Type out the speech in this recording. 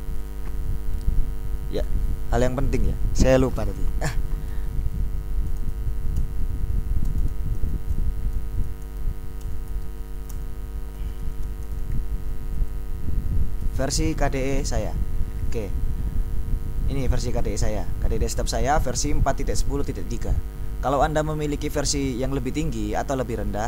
Ya, hal yang penting ya, saya lupa tadi. Versi KDE saya. Oke. Ini versi KDE saya. KDE desktop saya versi 4.10.3. Kalau Anda memiliki versi yang lebih tinggi atau lebih rendah,